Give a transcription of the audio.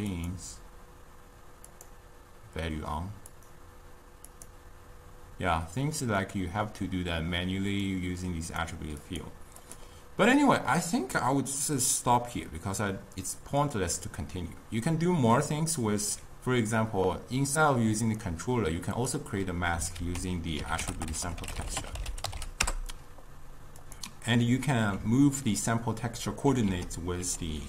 beans value on. Yeah, things like you have to do that manually using this attribute field. But anyway, I think I would just stop here because it's pointless to continue. You can do more things with, for example, instead of using the controller, you can also create a mask using the attribute sample texture. And you can move the sample texture coordinates with the